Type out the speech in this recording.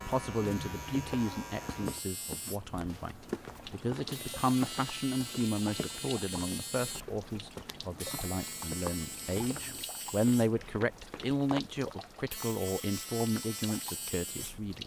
possible into the beauties and excellences of what I am writing, because it has become the fashion and humour most applauded among the first authors of this polite and learned age, when they would correct ill nature or critical or inform the ignorance of courteous readers.